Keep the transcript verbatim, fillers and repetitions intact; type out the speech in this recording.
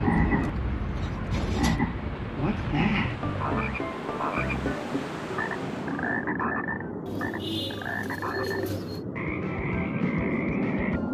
What's that?